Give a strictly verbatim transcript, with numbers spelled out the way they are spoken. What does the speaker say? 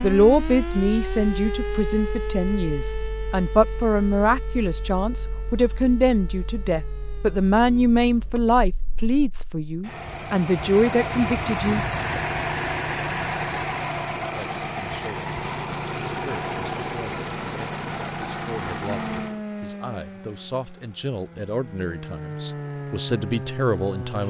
The law bids me send you to prison for ten years, and but for a miraculous chance would have condemned you to death. But the man you maimed for life pleads for you, and the jury that convicted you..." His eye, though soft and gentle at ordinary times, was said to be terrible in time